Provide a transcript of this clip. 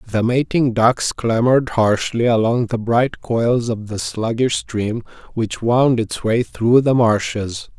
The mating ducks clamored harshly along the bright coils of the sluggish stream which wound its way through the marshes.